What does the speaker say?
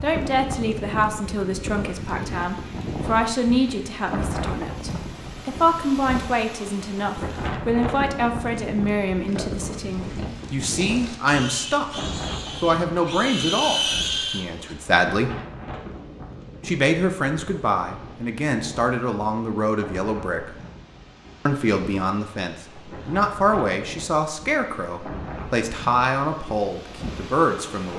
Don't dare to leave the house until this trunk is packed, Anne, for I shall need you to help me sit on it. If our combined weight isn't enough, we'll invite Elfreda and Miriam into the sitting. You see, I am stuck, so I have no brains at all, he answered sadly. She bade her friends goodbye and again started along the road of yellow brick, cornfield beyond the fence. Not far away, she saw a scarecrow placed high on a pole to keep the birds from the